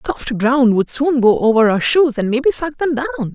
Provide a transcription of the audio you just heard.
Soft ground would soon go over our shoes and maybe suck them down.